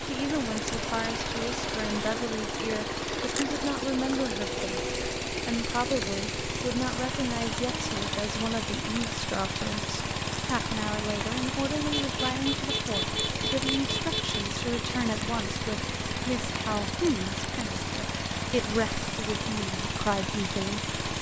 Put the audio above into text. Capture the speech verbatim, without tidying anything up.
He even went so far as to whisper in Beverly's ear that he would not remember her face, and probably would not recognize Yetive as one of the eavesdroppers. Half an hour later an orderly was riding to the fort, giving instructions to return at once with Miss Calhoun's canister. "It rests with me," he cried eagerly.